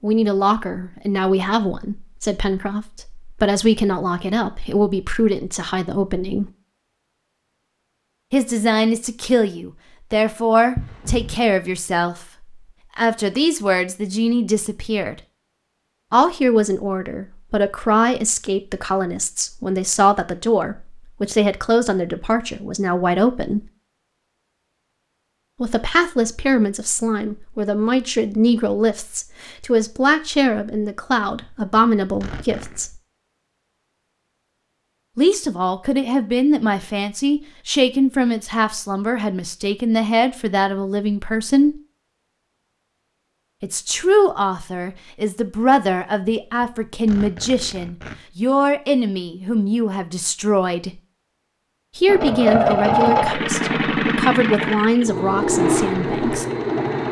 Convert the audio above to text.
We need a locker, and now we have one, said Pencroft. But as we cannot lock it up, it will be prudent to hide the opening. His design is to kill you. Therefore, take care of yourself. After these words, the genie disappeared. All here was in order, but a cry escaped the colonists when they saw that the door, which they had closed on their departure, was now wide open. With the pathless pyramids of slime were the mitred negro lifts, to his black cherub in the cloud abominable gifts. Least of all could it have been that my fancy, shaken from its half-slumber, had mistaken the head for that of a living person. Its true author is the brother of the African magician, your enemy whom you have destroyed. Here began a regular coast, covered with lines of rocks and sandbanks.